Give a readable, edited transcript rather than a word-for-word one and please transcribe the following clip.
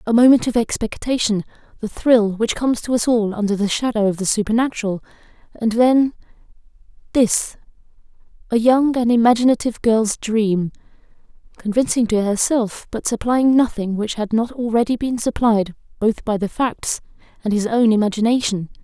A moment of expectation, the thrill which comes to us all under the shadow of the supernatural, and then this, a young and imaginative girl's dream, convincing to herself, but supplying nothing which had not already been supplied both by the facts and his own imagination.